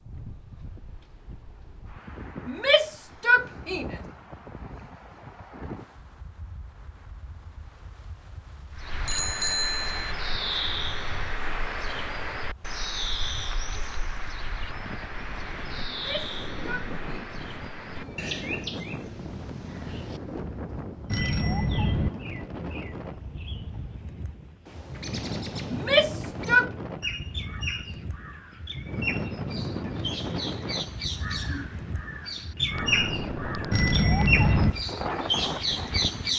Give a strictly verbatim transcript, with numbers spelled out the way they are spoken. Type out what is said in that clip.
Mister Peanut!